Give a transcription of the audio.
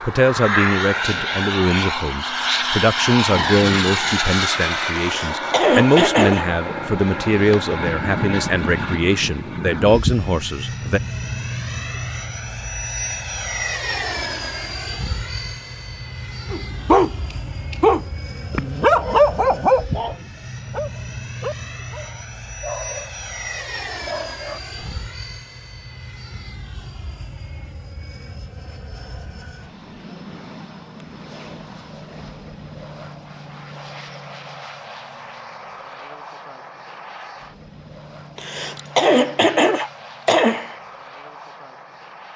Hotels are being erected on the ruins of homes. Productions are growing more stupendous than creations, and most men have, for the materials of their happiness and recreation, their dogs and horses.